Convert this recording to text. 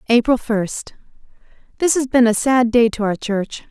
April 1st. This has been a sad day to our church.